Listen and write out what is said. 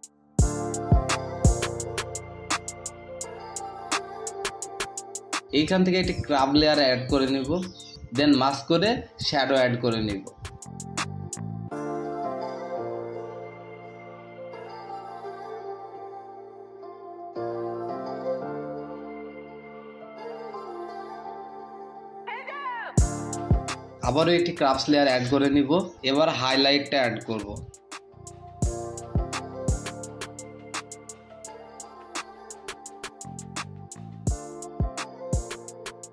এইখান থেকে একটি ক্রাব লেয়ার অ্যাড করে নিব, দেন মাস্ক করে শ্যাডো অ্যাড করে নিব। আবারও একটি ক্রাফটস লেয়ার অ্যাড করে নিব। এবার হাইলাইটটা অ্যাড করব।